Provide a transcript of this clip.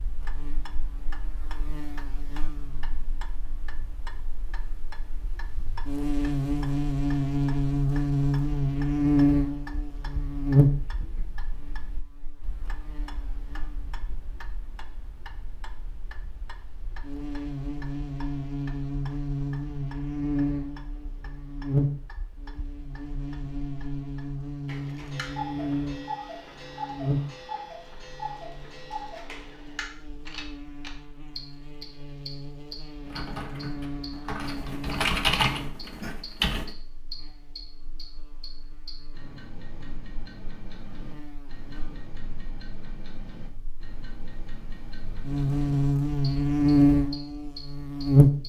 (no speech)